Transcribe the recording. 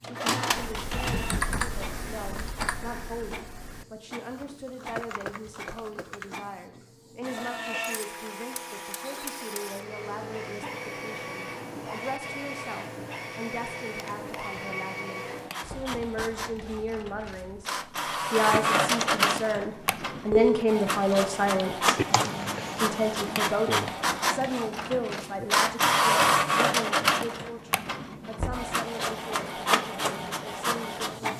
not holy, but she understood it better than he supposed or desired, inasmuch as she was convinced that the whole proceeding was an elaborate mystification, addressed to herself, and destined to act upon her imagination. Soon they merged into mere mutterings. The eyes had ceased to discern, and then came the final silence, intense and foreboding, suddenly filled by the magic spirit, living with good fortune, but some sudden influence